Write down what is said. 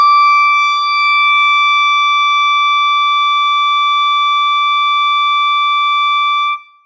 (no speech)